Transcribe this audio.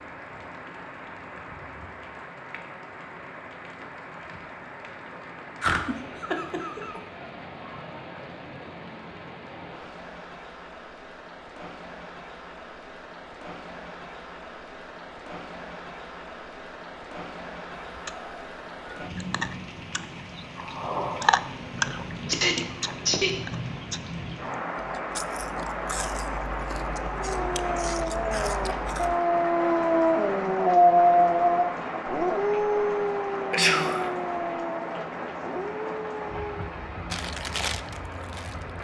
(no speech)